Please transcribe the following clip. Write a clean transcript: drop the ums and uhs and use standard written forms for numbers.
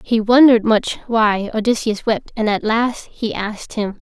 He wondered much why Odysseus wept, and at last he asked him,